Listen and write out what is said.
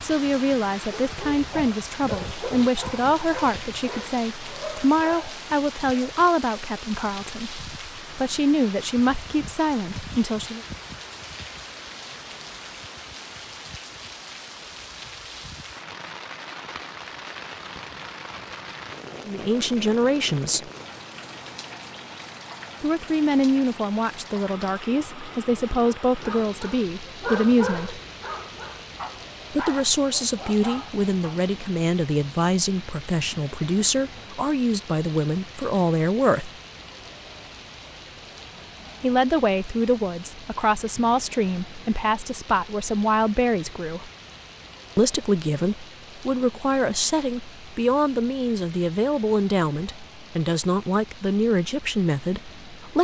Sylvia realized that this kind friend was troubled, and wished with all her heart that she could say, "To morrow I will tell you all about Captain Carleton," but she knew that she must keep silent until she was from the ancient generations. 2 or 3 men in uniform watched the little darkies, as they supposed both the girls to be, with amusement. With the resources of beauty within the ready command of the advising professional producer are used by the women for all they are worth. He led the way through the woods, across a small stream, and past a spot where some wild berries grew. Realistically given, would require a setting beyond the means of the available endowment, and does not like the near Egyptian method,